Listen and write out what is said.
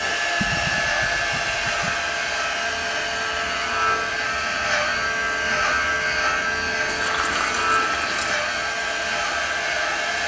(no speech)